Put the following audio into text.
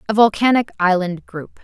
A volcanic island group.